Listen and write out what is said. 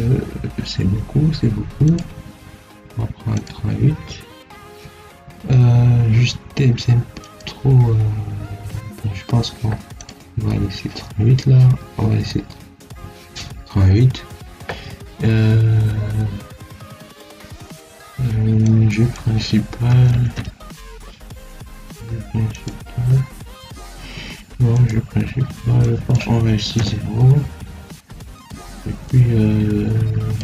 C'est beaucoup, c'est beaucoup. On va prendre 38. Juste c'est trop. Je pense qu'on va laisser 38 là. On va laisser 38. Jeu principal. Non, jeu principal. Je pense qu'on va laisser 0. Et puis